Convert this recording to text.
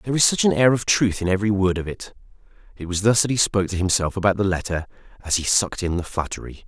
There is such an air of truth in every word of it. It was thus that he spoke to himself about the letter as he sucked in the flattery.